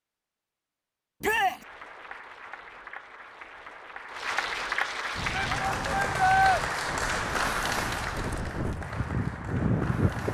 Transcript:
(no speech)